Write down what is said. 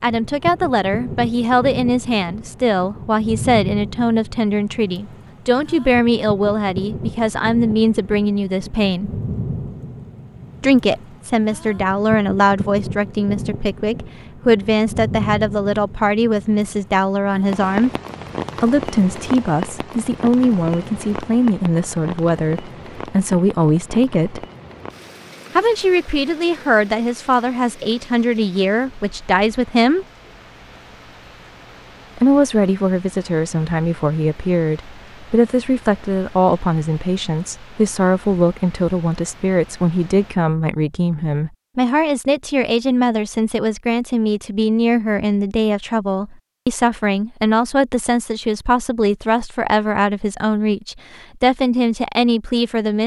Adam took out the letter, but he held it in his hand still, while he said in a tone of tender entreaty, "Don't you bear me ill will, Hetty, because I'm the means of bringing you this pain." "Drink it," said Mr. Dowler in a loud voice, directing Mr. Pickwick, who advanced at the head of the little party with Mrs. Dowler on his arm. "A Lipton's tea, boss, is the only one we can see plainly in this sort of weather, and so we always take it." "Haven't you repeatedly heard that his father has 800 a year, which dies with him?" Emma was ready for her visitor some time before he appeared, but if this reflected at all upon his impatience, his sorrowful look and total want of spirits when he did come might redeem him. "My heart is knit to your aged mother since it was granted me to be near her in the day of trouble, suffering, and also at the sense that she was possibly thrust forever out of his own reach, deafened him to any plea for the